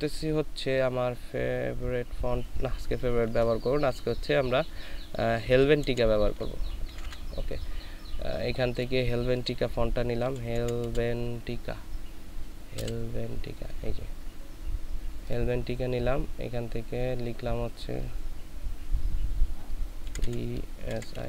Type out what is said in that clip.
করতেছি হচ্ছে আমার ফেভারিট ফন্ট না, আজকে ফেভারিট ব্যবহার করুন। আজকে হচ্ছে আমরা হেলভেন্টিকা ব্যবহার করব। ওকে, এখান থেকে হেলভেন্টিকা ফন্টটা নিলাম, হেলভেন্টিকা এই যে হেলভেন্টিকা নিলাম। এখান থেকে লিখলাম হচ্ছে DSI